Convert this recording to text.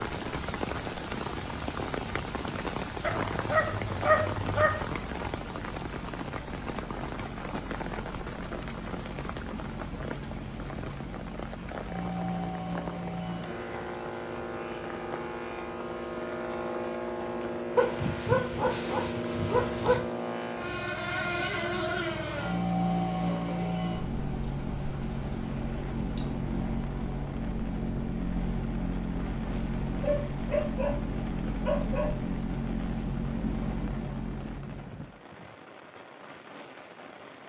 (no speech)